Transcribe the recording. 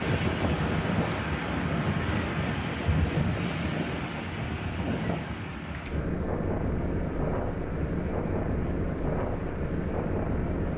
(no speech)